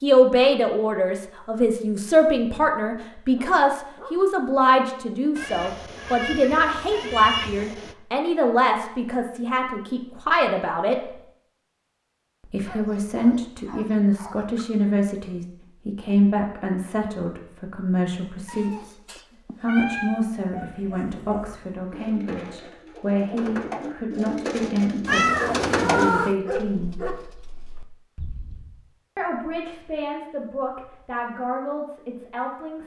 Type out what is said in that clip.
He obeyed the orders of his usurping partner because he was obliged to do so, but he did not hate Blackbeard any the less because he had to keep quiet about it. If he were sent to even the Scottish universities, he came back unsettled for commercial pursuits. How much more so if he went to Oxford or Cambridge, where he could not be entered until he was 18. A bridge spans the brook that gargles its elfling